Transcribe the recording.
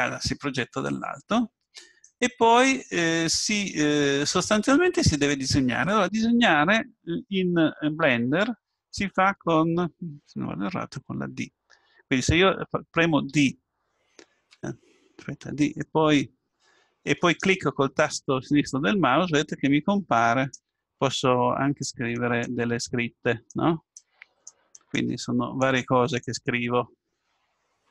si progetta dall'alto, e poi sostanzialmente si deve disegnare. Allora, disegnare in Blender si fa con, se non vado errato, con la D. Quindi se io premo D, D e poi clicco col tasto sinistro del mouse, vedete che mi compare, posso anche scrivere delle scritte, no? Quindi sono varie cose che scrivo.